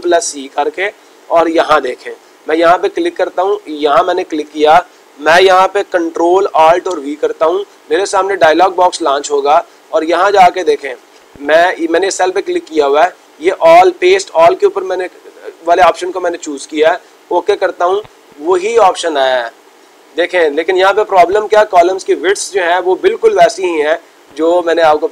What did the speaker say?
+C करके और यहाँ देखें मैं यहाँ पे क्लिक करता हूँ, यहाँ मैंने क्लिक किया, मैं यहाँ पे Ctrl Alt और V करता हूँ, मेरे सामने डायलॉग बॉक्स लॉन्च होगा और यहाँ जाके देखें मैंने सेल पे क्लिक किया हुआ है, ये ऑल पेस्ट ऑल के ऊपर मैंने वाले ऑप्शन को मैंने चूज़ किया है, ओके करता हूँ, वही ऑप्शन आया है देखें। लेकिन यहाँ पे प्रॉब्लम क्या, कॉलम्स की विड्थ जो है वो बिल्कुल वैसी ही है जो मैंने आपको